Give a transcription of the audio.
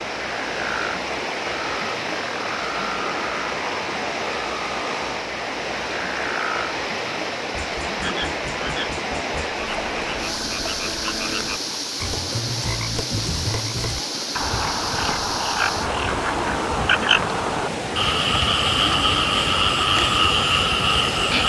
(no speech)